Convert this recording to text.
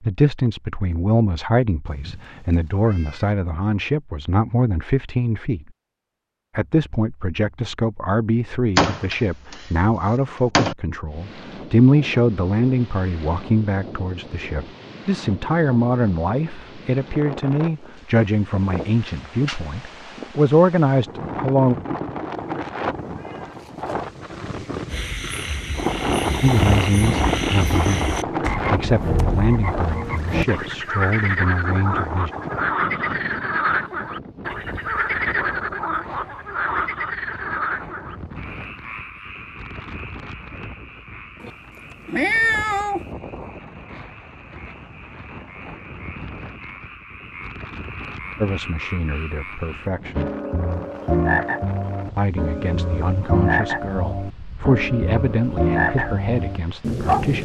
The distance between Wilma's hiding place and the door in the side of the Han ship was not more than 15 feet. At this point, projectoscope RB3 of the ship, now out of focus control, dimly showed the landing party walking back towards the ship. This entire modern life, it appeared to me, judging from my ancient viewpoint, was organized along... except for the landing party from the ship strolled into my range of vision. Service machinery to perfection, fighting against the unconscious girl, for she evidently had hit her head against the partition.